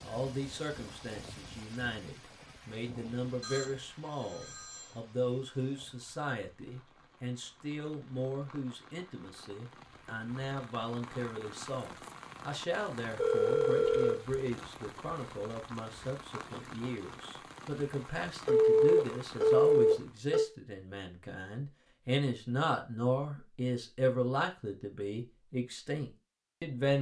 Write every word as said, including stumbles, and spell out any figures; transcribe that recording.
All these circumstances united made the number very small of those whose society, and still more whose intimacy, I now voluntarily sought. I shall therefore greatly abridge the chronicle of my subsequent years, for the capacity to do this has always existed in mankind, and is not, nor is ever likely to be, extinct. Van